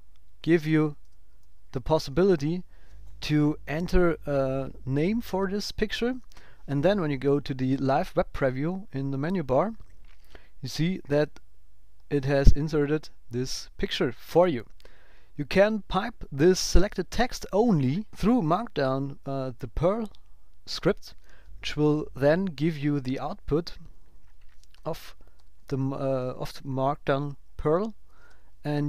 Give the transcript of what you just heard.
give you the possibility to enter a name for this picture, and then when you go to the live web preview in the menu bar, you see that it has inserted this picture for you. You can pipe this selected text only through Markdown, the Perl script, which will then give you the output of the Markdown Perl, and